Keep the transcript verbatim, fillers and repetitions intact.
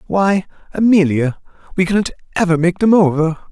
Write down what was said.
Why, Amelia, we cannot ever make them over.